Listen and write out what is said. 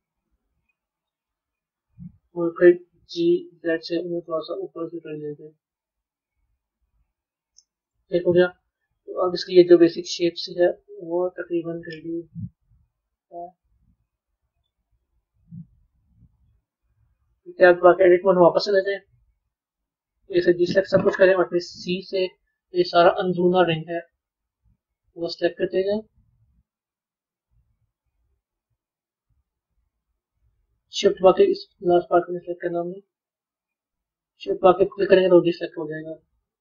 और फिर GZ से उन्हें थोड़ा सा ऊपर से कर लेते हैं। ठीक हो गया। तो अब इसकी ये जो बेसिक शेप्स है वो तकरीबन कर दी है। क्या बाकी एडिट मोड वापस चले जाए, इसे डिसेलेक्ट सब कुछ करें और फिर C से ये सारा अंदरूना रिंग है वो सेलेक्ट करते जाए। शिफ्ट बाकी इस लास्ट पार्ट में सेलेक्ट करना हमने, शिफ्ट बाकी क्लिक करेंगे तो डिसेलेक्ट हो जाएगा।